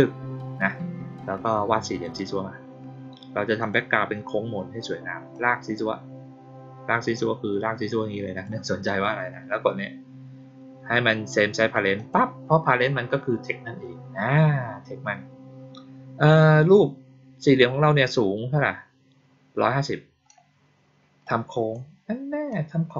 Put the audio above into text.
นะแล้วก็วาดสี่เหลี่ยมซีซัวมาเราจะทำแบ็กกราวด์เป็นโค้งมนให้สวยงามลากซีซัวคือลากซีซัวอย่างนี้เลยนะสนใจว่าอะไรนะแล้วกดเนี้ยให้มันเซมไซส์พาเลนต์ปั๊บเพราะพาเลนต์มันก็คือเทคนั่นเองเทคมันรูปสี่เหลี่ยมของเราเนี่ยสูงเท่าไหร่150ทำโค้งนั่นแน่ทำข